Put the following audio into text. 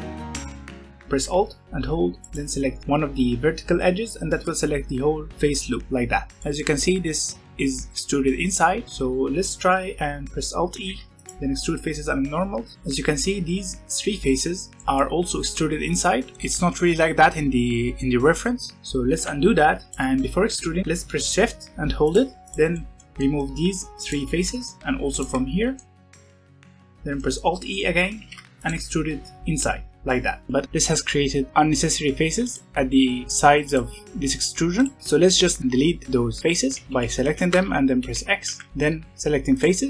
Press Alt and hold, then select one of the vertical edges, and that will select the whole face loop like that. As you can see, this is extruded inside, so let's try and press Alt E, then extrude faces and normal. As you can see, these 3 faces are also extruded inside. It's not really like that in the reference, so let's undo that, and before extruding, let's press Shift and hold it, then remove these 3 faces and also from here, then press Alt E again and extrude it inside like that. But this has created unnecessary faces at the sides of this extrusion, so let's just delete those faces by selecting them and then press X, then selecting faces